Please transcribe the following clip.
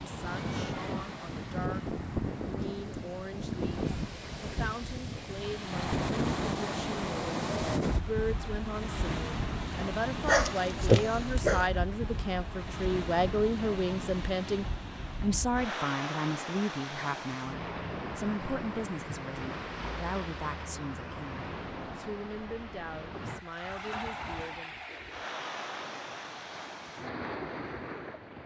The sun shone on the dark, green, orange leaves, the fountains played among tinsel Egyptian lilies, the birds went on singing, and the butterfly's wife lay on her side under the camphor tree, waggling her wings and panting, "I'm sorry to find that I must leave you for half an hour. Some important business has arisen, but I will be back as soon as I can." Suleiman bin Daoud smiled in his beard and